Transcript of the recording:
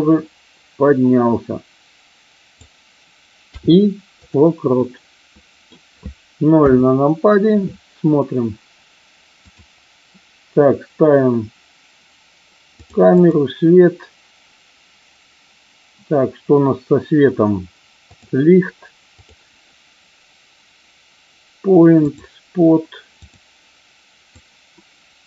поднялся. И локрот. 0 на нампаде. Смотрим. Так, ставим камеру, свет. Так, что у нас со светом? Лихт. Point, спот.